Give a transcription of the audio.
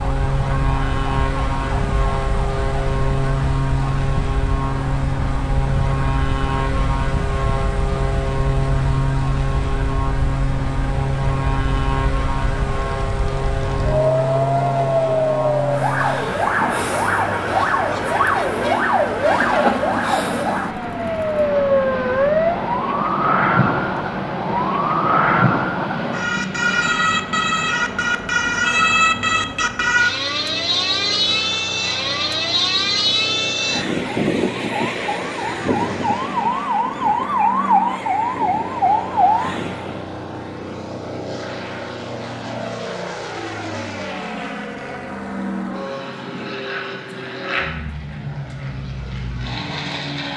(no speech)